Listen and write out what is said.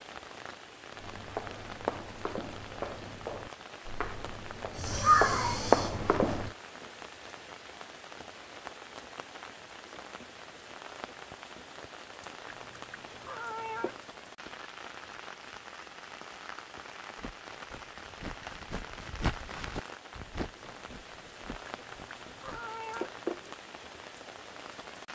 (no speech)